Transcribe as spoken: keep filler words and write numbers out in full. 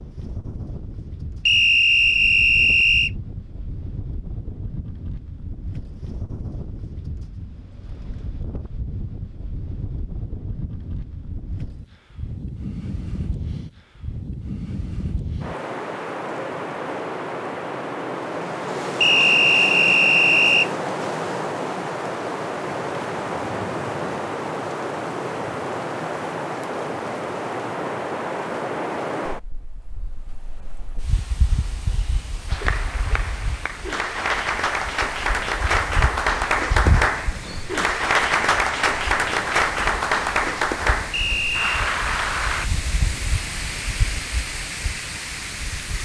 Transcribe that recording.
(no speech)